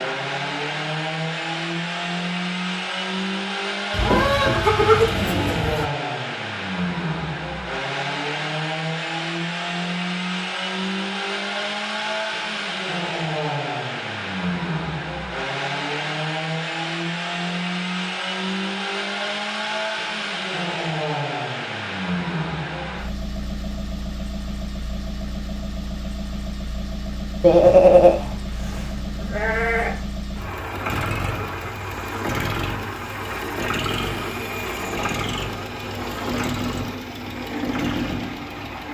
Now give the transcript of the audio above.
(no speech)